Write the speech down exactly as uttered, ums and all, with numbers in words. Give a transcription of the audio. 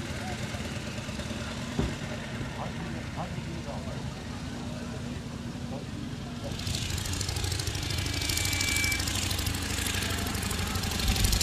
(no speech)